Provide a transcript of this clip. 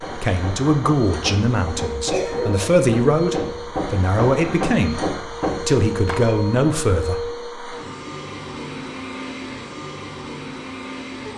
came to a gorge in the mountains, and the further he rode, the narrower it became, till he could go no further.